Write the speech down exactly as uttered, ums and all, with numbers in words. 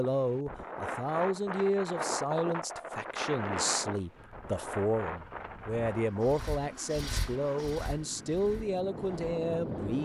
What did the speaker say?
Below, a thousand years of silenced factions sleep. The Forum, where the immortal accents glow, and still the eloquent air breathes.